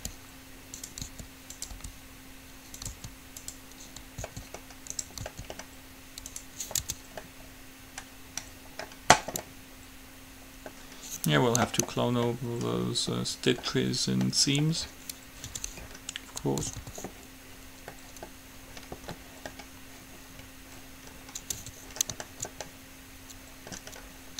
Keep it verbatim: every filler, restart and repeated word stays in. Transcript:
Yeah, we'll have to clone over those uh, stitches and seams, of course.